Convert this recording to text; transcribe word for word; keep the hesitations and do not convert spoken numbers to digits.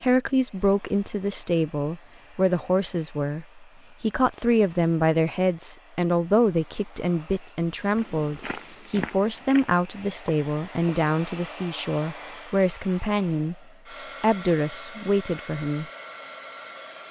Heracles broke into the stable where the horses were. He caught three of them by their heads, and although they kicked and bit and trampled, he forced them out of the stable and down to the seashore, where his companion, Abderus, waited for him.